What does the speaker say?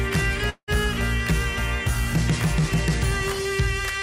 (no speech)